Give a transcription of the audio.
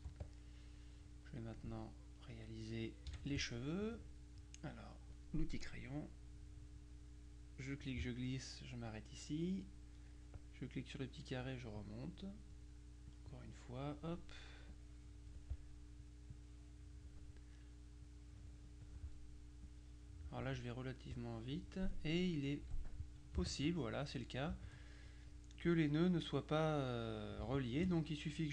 Je vais maintenant réaliser les cheveux. Alors, l'outil crayon. Je clique, je glisse, je m'arrête ici. Je clique sur le petit carré, je remonte. Encore une fois, hop. Alors là, je vais relativement vite. Et il est possible, voilà, c'est le cas, que les nœuds ne soient pas reliés. Donc il suffit que